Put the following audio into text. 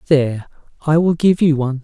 There, I will give you one.